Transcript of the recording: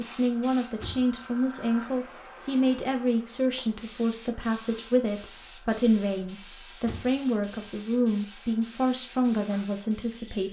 loosening one of the chains from his ankle, he made every exertion to force the passage with it, but in vain, the framework of the room being far stronger than was anticipated.